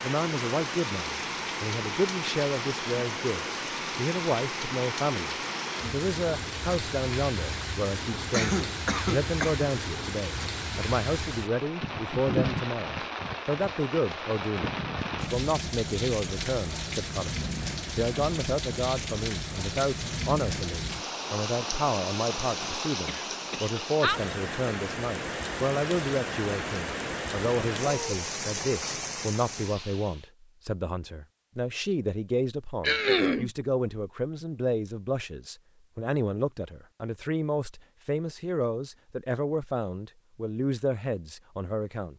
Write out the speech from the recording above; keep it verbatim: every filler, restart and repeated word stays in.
The man was a right good man, and he had a goodly share of this world's goods. He had a wife, but no family. There is a house down yonder, where I keep strangers. Let them go down to it today, and my house will be ready before them tomorrow. Though that be good, O Duanan, it will not make a hero's return, said Connachar. They are gone without regard for me, and without honour for me, and without power on my part to pursue them, or to force them to return this night. Well, I will direct you, O king, although it is likely that this will not be what they want, said the hunter. Now she that he gazed upon used to go into a crimson blaze of blushes when anyone looked at her, and the three most famous heroes that ever were found will lose their heads on her account.